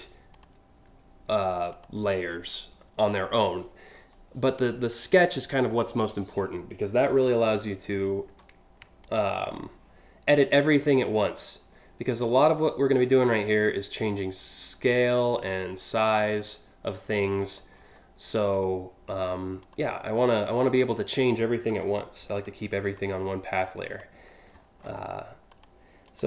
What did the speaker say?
layers on their own. But the sketch is kind of what's most important, because that really allows you to edit everything at once. Because a lot of what we're going to be doing right here is changing scale and size of things. So yeah, I want to be able to change everything at once. I like to keep everything on one path layer.